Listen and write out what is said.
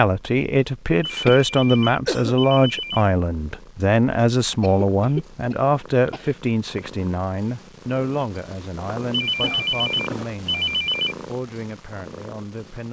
reality, it appeared first on the maps as a large island, then as a smaller one, and after 1569, no longer as an island, but a part of the mainland, bordering apparently on the